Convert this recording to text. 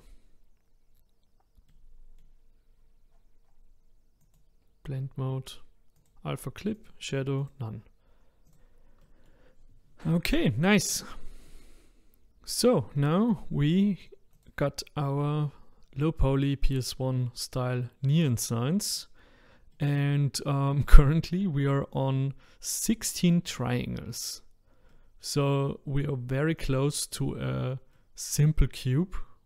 Blend Mode, Alpha Clip, Shadow, None. Okay, nice. So now we got our low poly PS1 style neon signs, and currently we are on 16 triangles. So we are very close to a simple cube